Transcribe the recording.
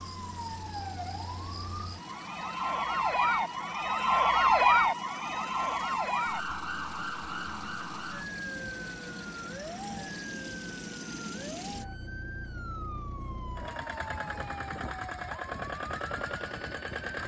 (no speech)